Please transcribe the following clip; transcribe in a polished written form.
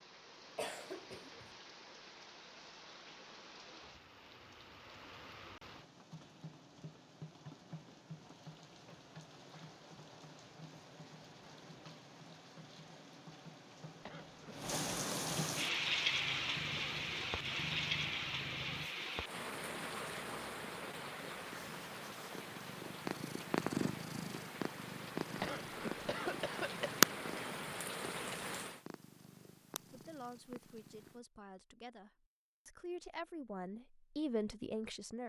With which it was piled together. It's clear to everyone, even to the anxious nurse,